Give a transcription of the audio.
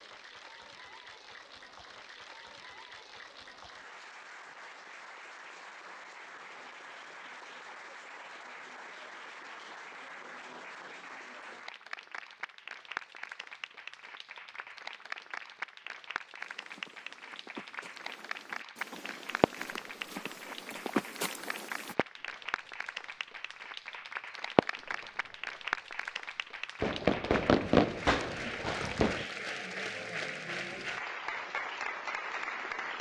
(no speech)